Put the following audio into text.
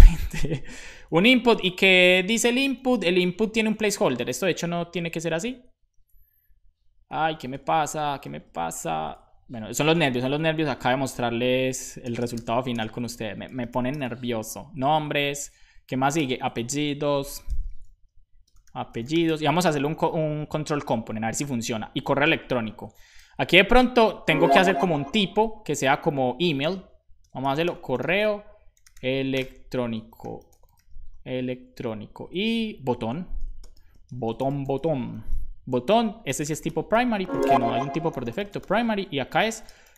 básicamente. Un input. ¿Y qué dice el input? El input tiene un placeholder. Esto de hecho no tiene que ser así. Ay, ¿qué me pasa? ¿Qué me pasa? Bueno, son los nervios. Acá de mostrarles el resultado final con ustedes. Me ponen nervioso. Nombres. ¿Qué más sigue? Apellidos. Y vamos a hacerle un control component, a ver si funciona. Y correo electrónico. Aquí de pronto tengo que hacer como un tipo que sea como email. Vamos a hacerlo correo electrónico. Y botón. Botón, este sí es tipo primary, porque no hay un tipo por defecto, primary. Y acá es